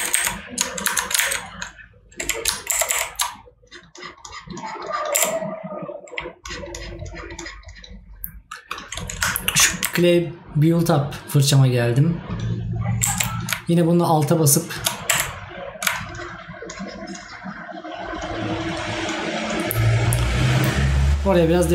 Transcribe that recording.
Clay Build Up fırçama geldim. Yine bunu alta basıp oraya biraz